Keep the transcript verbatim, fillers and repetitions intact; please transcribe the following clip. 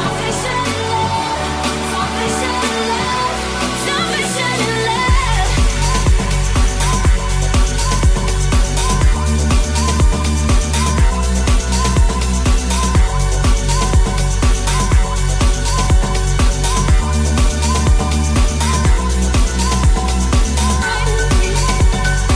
(no speech)